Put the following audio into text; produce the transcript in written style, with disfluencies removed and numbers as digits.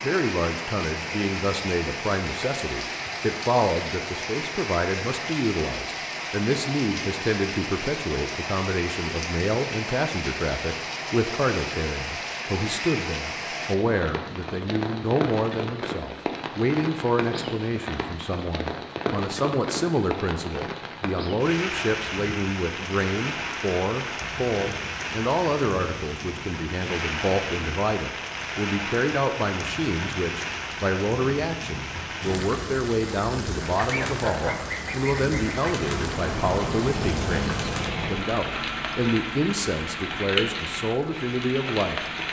Very large tonnage being thus made a prime necessity, it followed that the space provided must be utilized, and this need has tended to perpetuate the combination of mail and passenger traffic with cargo carrying, till he stood there, aware that they knew no more than himself, waiting for an explanation from someone. On a somewhat similar principle, the unloading of ships laden with grain, ore, coal, and all other articles which can be handled in bulk and divided, will be carried out by machines which, by rotary action, will work their way down to the bottom of the hull and will then be elevated by powerful lifting cranes, put it out. And the incense declares the sole divinity of life